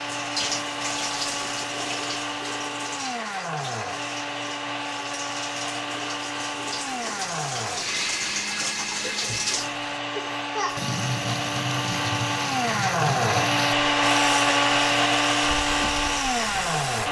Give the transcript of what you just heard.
(no speech)